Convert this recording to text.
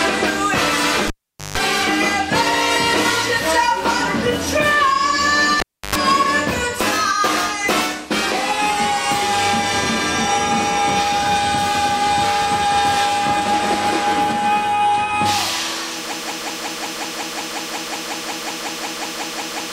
(no speech)